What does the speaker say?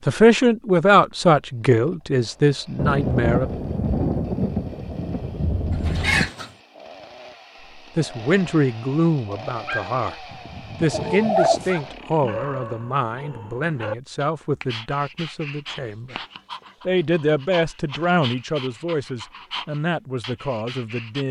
Sufficient without such guilt is this nightmare of this wintry gloom about the heart, this indistinct horror of the mind blending itself with the darkness of the chamber. They did their best to drown each other's voices, and that was the cause of the din.